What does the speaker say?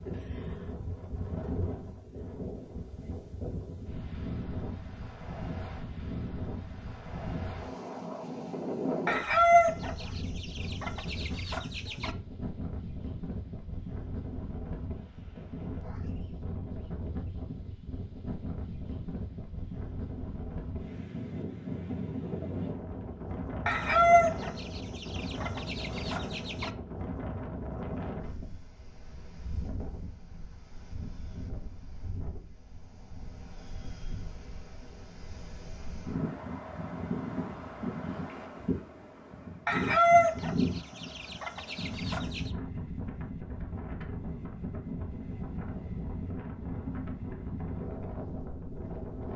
(no speech)